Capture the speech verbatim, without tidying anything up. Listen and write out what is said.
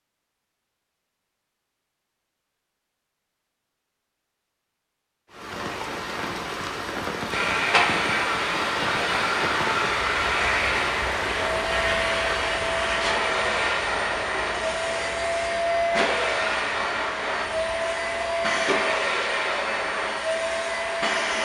(no speech)